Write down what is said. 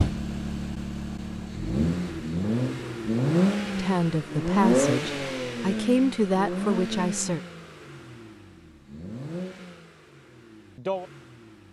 Hand of the passage, I came to that for which I searched.